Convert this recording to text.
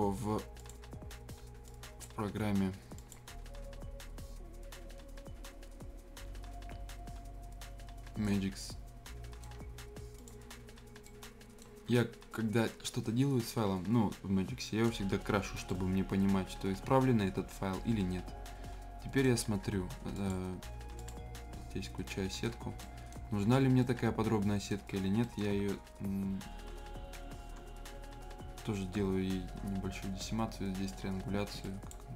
в программе Magix. Я когда что-то делаю с файлом, ну, в Magix, я его всегда крашу, чтобы мне понимать, что исправлен этот файл или нет. Теперь я смотрю, здесь включаю сетку. Нужна ли мне такая подробная сетка или нет, я ее тоже делаю ей небольшую десимацию, здесь триангуляцию.